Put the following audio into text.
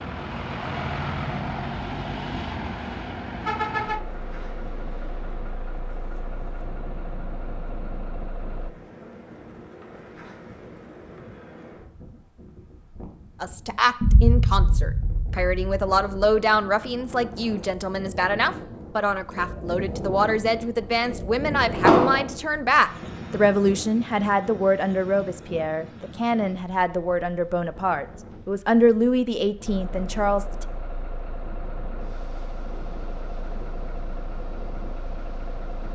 Us to act in concert. Pirating with a lot of low-down ruffians like you, gentlemen, is bad enough, but on a craft loaded to the water's edge with advanced women, I've half a mind to turn back. The Revolution had had the word under Robespierre. The Canon had had the word under Bonaparte. It was under Louis XVIII and Charles X.